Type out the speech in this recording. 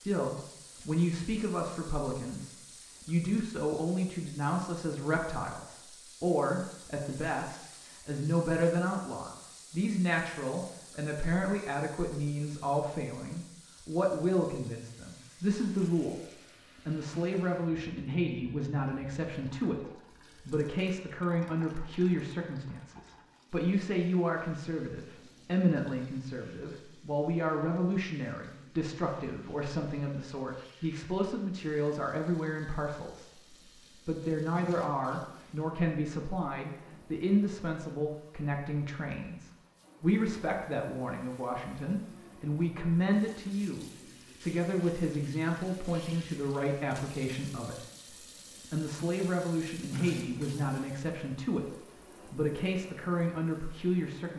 Still, when you speak of us Republicans, you do so only to denounce us as reptiles, or, at the best, as no better than outlaws. These natural and apparently adequate means all failing, what will convince them? This is the rule, and the slave revolution in Haiti was not an exception to it, but a case occurring under peculiar circumstances. But you say you are conservative, eminently conservative, while we are revolutionary, destructive, or something of the sort. The explosive materials are everywhere in parcels, but there neither are, nor can be supplied, the indispensable connecting trains. We respect that warning of Washington, and we commend it to you, together with his example pointing to the right application of it. And the slave revolution in Haiti was not an exception to it, but a case occurring under peculiar circumstances.